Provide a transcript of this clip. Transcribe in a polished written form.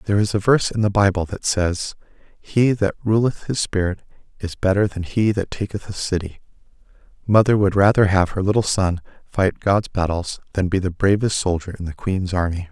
There is a verse in the Bible that says, "He that ruleth his spirit is better than he that taketh a city." Mother would rather have her little son fight God's battles than be the bravest soldier in the Queen's army.